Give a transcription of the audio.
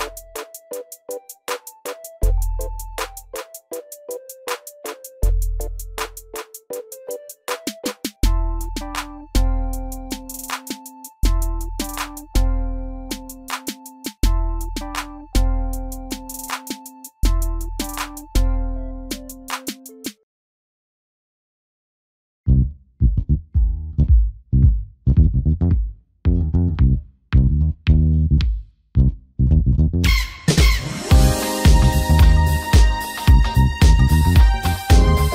(no speech)